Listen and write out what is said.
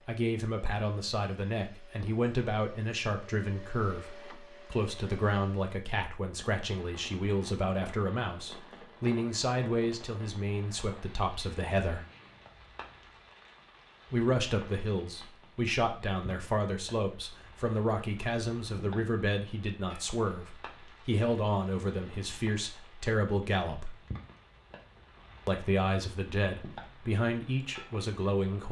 I gave him a pat on the side of the neck, and he went about in a sharp-driven curve, close to the ground like a cat when scratchingly she wheels about after a mouse, leaning sideways till his mane swept the tops of the heather. We rushed up the hills. We shot down their farther slopes. From the rocky chasms of the riverbed he did not swerve. He held on over them his fierce, terrible gallop. Like the eyes of the dead, behind each was a glowing